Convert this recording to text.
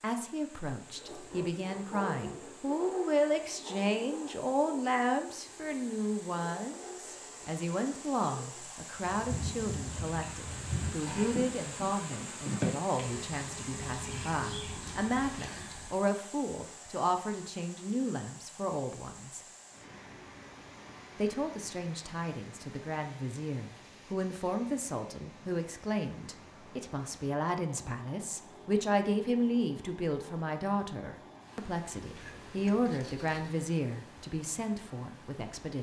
As he approached, he began crying, "Who will exchange old lamps for new ones?" As he went along, a crowd of children collected, who hooted and thought him, and did all who chanced to be passing by, a madman or a fool to offer to change new lamps for old ones. They told the strange tidings to the Grand Vizier, who informed the Sultan, who exclaimed, "It must be Aladdin's palace, which I gave him leave to build for my daughter." In perplexity, he ordered the Grand Vizier to be sent for with expedition.